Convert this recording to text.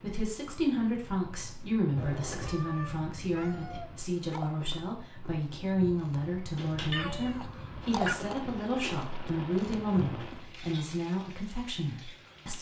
With his 1600 francs, you remember the 1600 francs he earned at the Siege of La Rochelle by carrying a letter to Lord de Winter, he has set up a little shop in the Rue des Romains and is now a confectioner.